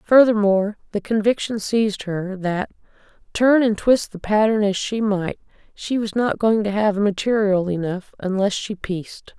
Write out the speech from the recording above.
Furthermore, the conviction seized her that, turn and twist the pattern as she might, she was not going to have material enough unless she pieced.